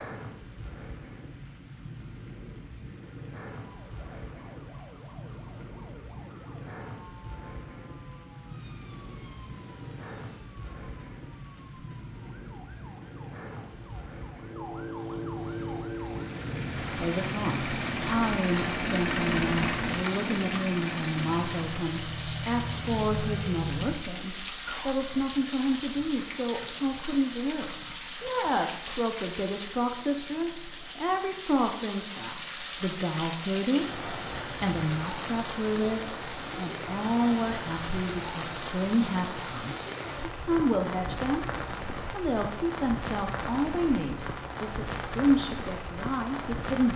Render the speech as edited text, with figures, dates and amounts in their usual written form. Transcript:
Hey, what's wrong? I just looking at him when Marshall asked for his mother, and there was nothing for him to do, so I couldn't do it. Yes, croaked the biggest frog sister. Every frog thinks that. The gals heard it, and the muskrats heard it, and all were happy because spring had come. The sun will hatch them, and they'll feed themselves all they need. If his spoon should get dry, he couldn't